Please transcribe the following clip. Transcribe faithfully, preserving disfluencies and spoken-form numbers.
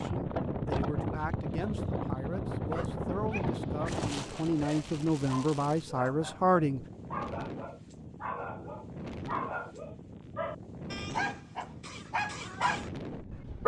they were to act against the pirates was thoroughly discussed on the twenty-ninth of November by Cyrus Harding.